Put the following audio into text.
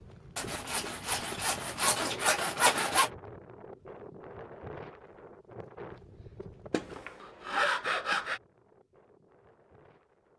(no speech)